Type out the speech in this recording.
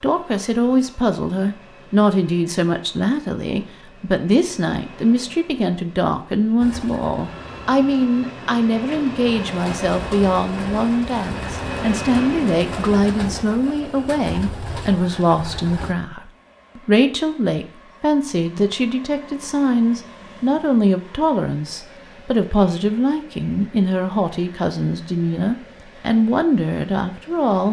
Dorcas had always puzzled her, not indeed so much latterly, but this night the mystery began to darken once more. I mean, I never engaged myself beyond one dance, and Stanley Lake glided slowly away and was lost in the crowd. Rachel Lake fancied that she detected signs not only of tolerance, but of positive liking in her haughty cousin's demeanor, and wondered, after all,